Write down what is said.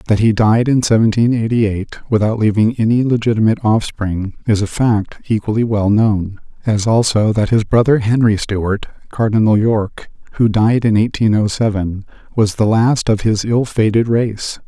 That he died in 1788 without leaving any legitimate offspring is a fact equally well known, as also that his brother Henry Stuart, Cardinal York, who died in 1807, was the last of his ill-fated race.